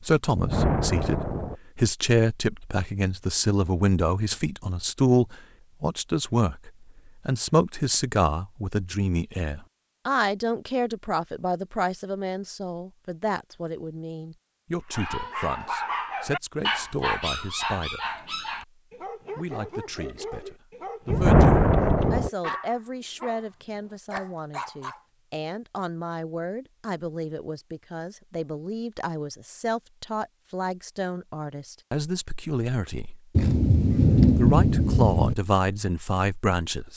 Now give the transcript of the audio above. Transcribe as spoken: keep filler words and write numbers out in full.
Sir Thomas, seated, his chair tipped back against the sill of a window, his feet on a stool, watched us work, and smoked his cigar with a dreamy air. "I don't care to profit by the price of a man's soul, for that's what it would mean. Your tutor, Franz, sets great store by his spider. We like the trees better. The verdure." I sold every shred of canvas I wanted to. And, on my word, I believe it was because they believed I was a self-taught flagstone artist. As this peculiarity, the right claw divides in five branches.